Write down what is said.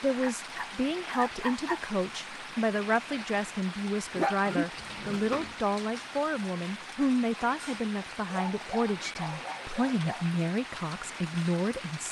It was being helped into the coach by the roughly dressed and bewhiskered driver, the little doll-like foreign woman whom they thought had been left behind at Portagetown, pointing at Mary Cox, ignored and